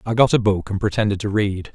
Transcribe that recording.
I got a book and pretended to read.